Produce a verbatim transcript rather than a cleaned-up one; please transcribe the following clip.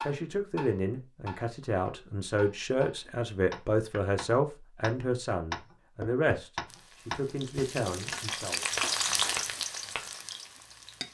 So she took the linen and cut it out and sewed shirts out of it both for herself and her son, and the rest she took into the town and sold.